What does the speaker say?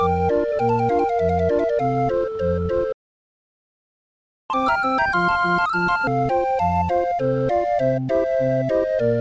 (no speech)